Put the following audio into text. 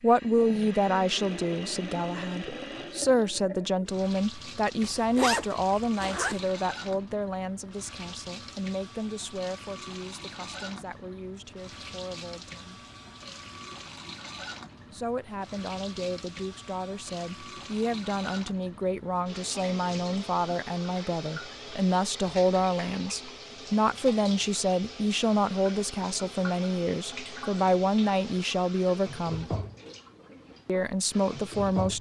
"What will ye that I shall do?" said Galahad. "Sir," said the gentlewoman, "that ye send after all the knights hither that hold their lands of this castle, and make them to swear for to use the customs that were used here before of old time." So it happened on a day the duke's daughter said, "Ye have done unto me great wrong to slay mine own father and my brother, and thus to hold our lands. Not for then," she said, "ye shall not hold this castle for many years, for by one night ye shall be overcome." And smote the foremost